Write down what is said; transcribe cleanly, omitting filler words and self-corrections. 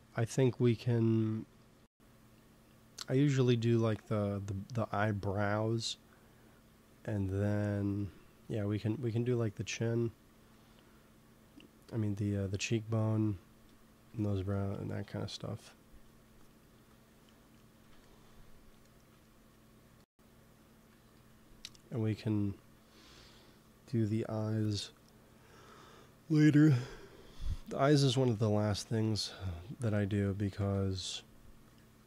I think we can... I usually do like the eyebrows, and then yeah, we can do like the chin. I mean the cheekbone, nose brow, and that kind of stuff. And we can do the eyes later. The eyes is one of the last things that I do because